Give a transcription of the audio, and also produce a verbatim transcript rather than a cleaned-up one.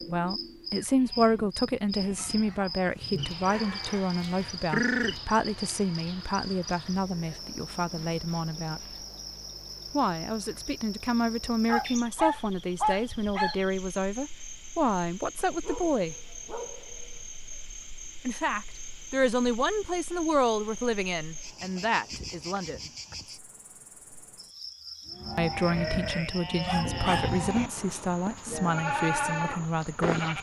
Well, it seems Warrigal took it into his semi-barbaric head to ride into Turon and loaf about, partly to see me and partly about another myth that your father laid him on about. Why, I was expecting to come over to America myself one of these days when all the dairy was over. Why, what's up with the boy? In fact, there is only one place in the world worth living in, and that is London. Way of drawing attention to a gentleman's private residence, says Starlight, smiling first and looking rather grim after.